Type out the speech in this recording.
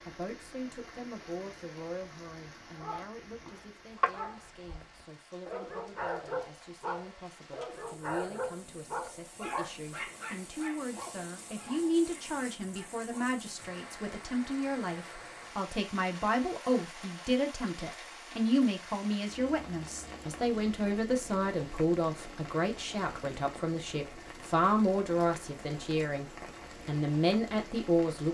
A boat soon took them aboard the Royal Hind, and now it looked as if their daring scheme, so full of improbability as to seem impossible, had really come to a successful issue. In 2 words, sir, if you mean to charge him before the magistrates with attempting your life, I'll take my Bible oath you did attempt it, and you may call me as your witness. As they went over the side and pulled off, a great shout went up from the ship, far more derisive than cheering, and the men at the oars looked